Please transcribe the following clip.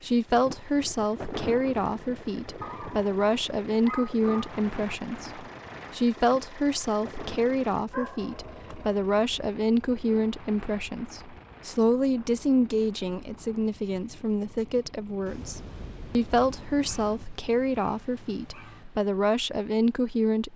She felt herself carried off her feet by the rush of incoherent impressions. She felt herself carried off her feet by the rush of incoherent impressions, slowly disengaging its significance from the thicket of words. She felt herself carried off her feet by the rush of incoherent